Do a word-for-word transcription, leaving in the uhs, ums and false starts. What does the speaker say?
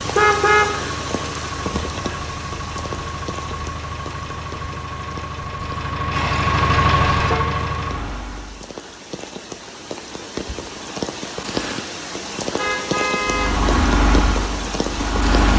(no speech)